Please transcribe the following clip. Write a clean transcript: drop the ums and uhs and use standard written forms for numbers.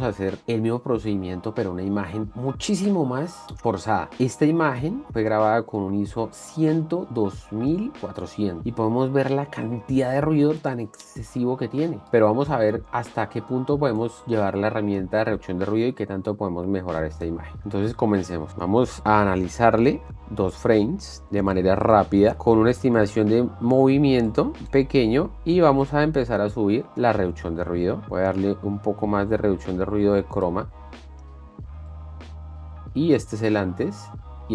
hacer el mismo procedimiento pero una imagen muchísimo más forzada. Esta imagen fue grabada con un ISO 102.400 y podemos ver la cantidad de ruido tan excesivo que tiene, pero vamos a ver hasta qué punto podemos llevar la herramienta de reducción de ruido y qué tanto podemos mejorar esta imagen. Entonces comencemos. Vamos a analizarle 2 frames de manera rápida con una estimación de movimiento pequeño y vamos a empezar a subir la reducción de ruido. Voy a darle un poco más de reducción de ruido de croma y este es el antes